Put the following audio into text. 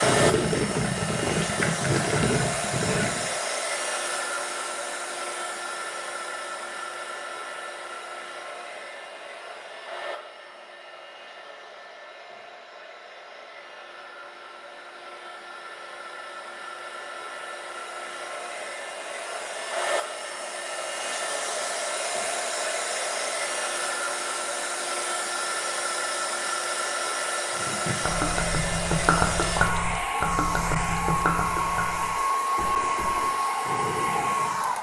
(no speech)